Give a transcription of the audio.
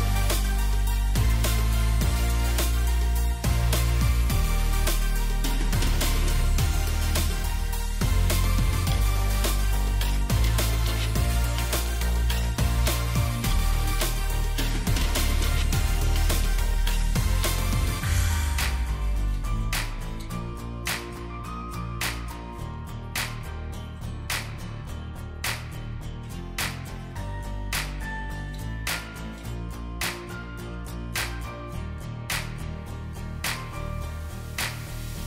(no speech)